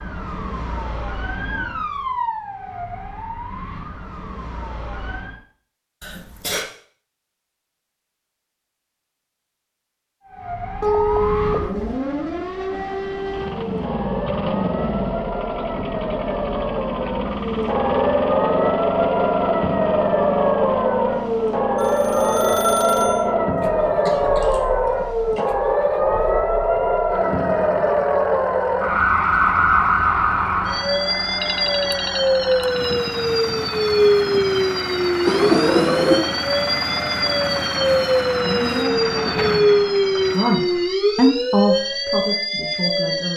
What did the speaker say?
End of Prophet the Short Letter